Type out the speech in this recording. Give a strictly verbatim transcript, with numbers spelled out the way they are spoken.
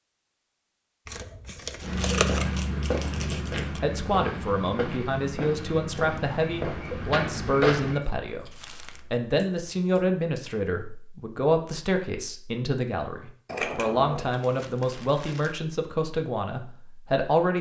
Ed squatted for a moment behind his heels to unstrap the heavy, blunt spurs in the patio, and then the Señor Administrator would go up the staircase into the gallery. For a long time one of the most wealthy merchants of Costaguana had already